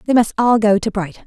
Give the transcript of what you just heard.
They must all go to Bright.